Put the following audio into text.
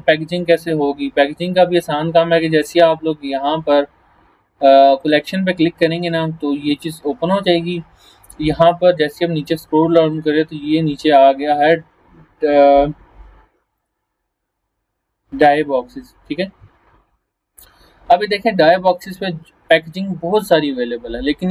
Packaging कैसे होगी। Packaging का भी आसान काम है कि जैसे आप लोग यहाँ पर कलेक्शन पे क्लिक करेंगे ना तो ये चीज़ ओपन हो जाएगी। यहाँ पर जैसे हम नीचे स्क्रॉल डाउन करें तो ये नीचे आ गया है डाई बॉक्सेस, ठीक है। अभी देखें डाई बॉक्सेस पे पैकेजिंग बहुत सारी अवेलेबल है, लेकिन